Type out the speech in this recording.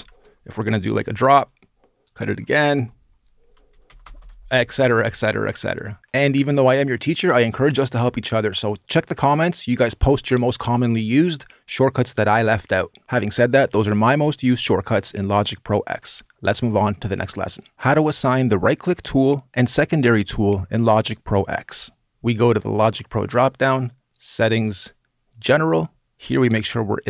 If we're going to do like a drop, cut it again, etc., etc., etc. And even though I am your teacher, I encourage us to help each other. So check the comments. You guys post your most commonly used shortcuts that I left out. Having said that, those are my most used shortcuts in Logic Pro X. Let's move on to the next lesson. How to assign the right-click tool and secondary tool in Logic Pro X. We go to the Logic Pro dropdown, Settings, General. Here we make sure we're